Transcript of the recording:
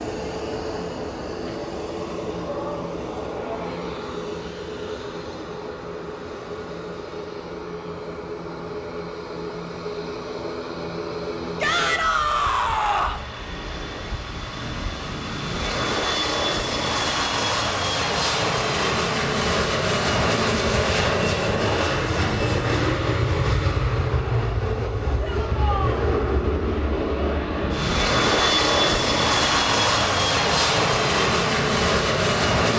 (no speech)